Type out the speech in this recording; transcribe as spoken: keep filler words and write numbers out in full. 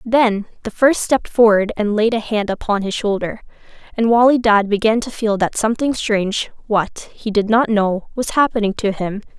Then, the first stepped forward and laid a hand upon his shoulder, and Wali Dad began to feel that something strange, what, he did not know, was happening to him.